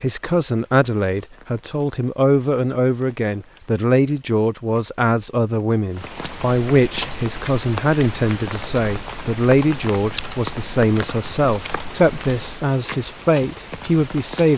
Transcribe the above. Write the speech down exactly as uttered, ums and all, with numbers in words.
His cousin Adelaide had told him over and over again that Lady George was as other women, by which his cousin had intended to say that Lady George was the same as herself. Accept this as his fate. He would be saved